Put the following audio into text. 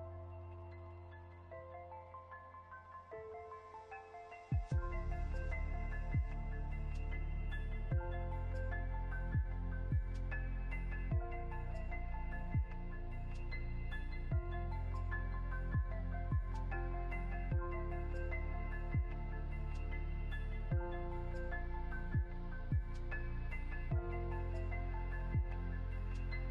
(no speech)